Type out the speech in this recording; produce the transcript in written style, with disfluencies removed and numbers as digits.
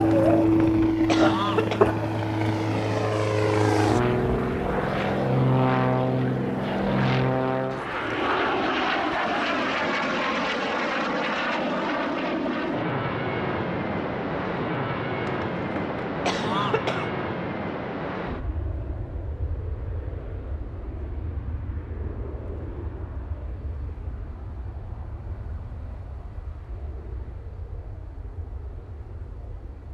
(no speech)